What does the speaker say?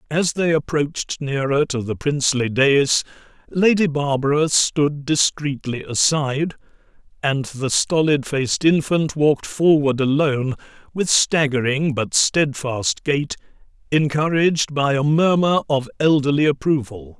As they approached nearer to the princely dais, Lady Barbara stood discreetly aside, and the stolid-faced infant walked forward alone, with staggering but steadfast gait, encouraged by a murmur of elderly approval.